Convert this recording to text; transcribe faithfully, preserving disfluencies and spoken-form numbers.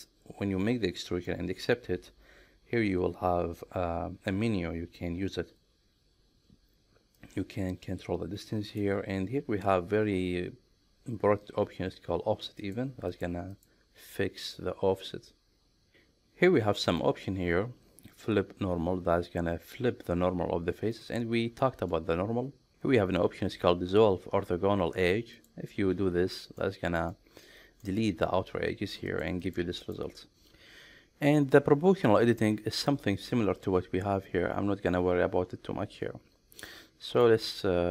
when you make the extractor and accept it, here you will have uh, a menu. You can use it. You can control the distance here, and here we have very important options called offset even. That's gonna fix the offset. Here we have some option here, flip normal. That's gonna flip the normal of the faces, and we talked about the normal. Here we have an option it's called dissolve orthogonal edge. If you do this, that's gonna delete the outer edges here and give you this result. And the proportional editing is something similar to what we have here. I'm not gonna worry about it too much here. So let's uh,